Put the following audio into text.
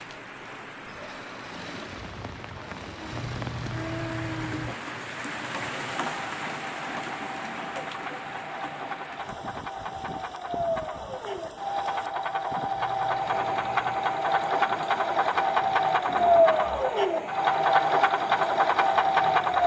(no speech)